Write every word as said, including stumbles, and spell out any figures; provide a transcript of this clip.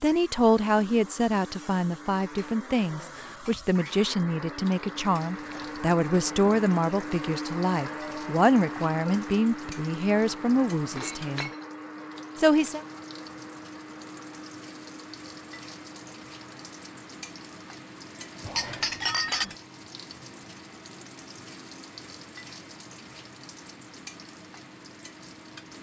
Then he told how he had set out to find the five different things which the magician needed to make a charm that would restore the marble figures to life, one requirement being three hairs from a woozy's tail. So he said,